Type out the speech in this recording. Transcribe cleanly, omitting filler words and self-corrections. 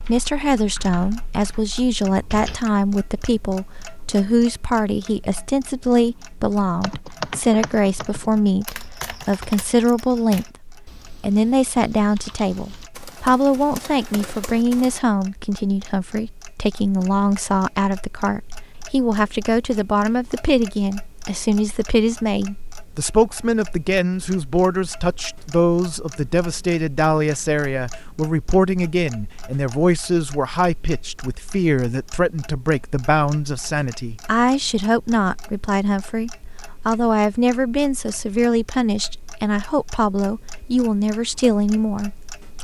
Mr. Heatherstone, as was usual at that time with the people to whose party he ostensibly belonged, said a grace before meat of considerable length, and then they sat down to table. "Pablo won't thank me for bringing this home," continued Humphrey, taking the long saw out of the cart. "He will have to go to the bottom of the pit again, as soon as the pit is made." The spokesmen of the gens whose borders touched those of the devastated Dalias area were reporting again, and their voices were high-pitched with fear that threatened to break the bounds of sanity. "I should hope not," replied Humphrey, "although I have never been so severely punished, and I hope, Pablo, you will never steal any more."